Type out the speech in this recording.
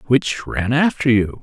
which ran after you.